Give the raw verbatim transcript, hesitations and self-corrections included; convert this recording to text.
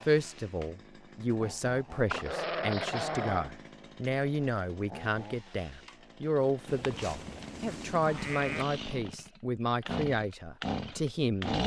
First of all, you were so precious, anxious to go. Now you know we can't get down. You're all for the job. I have tried to make my peace with my Creator. To Him